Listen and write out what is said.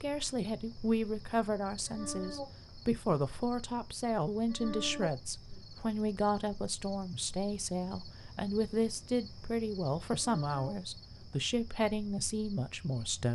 Scarcely had we recovered our senses before the foretopsail went into shreds, when we got up a storm staysail, and with this did pretty well for some hours, the ship heading the sea much more stern.